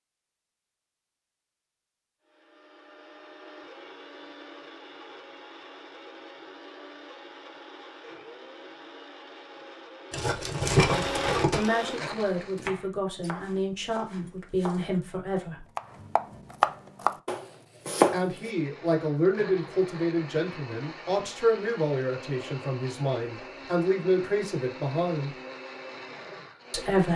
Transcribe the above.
The magic word would be forgotten, and the enchantment would be on him forever. And he, like a learned and cultivated gentleman, ought to remove all irritation from his mind, and leave no trace of it behind. Ever.